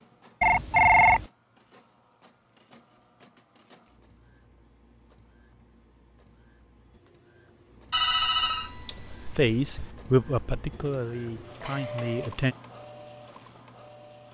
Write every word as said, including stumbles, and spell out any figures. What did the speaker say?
These, with a particularly kindly attention